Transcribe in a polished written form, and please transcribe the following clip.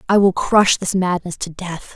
I will crush this madness to death.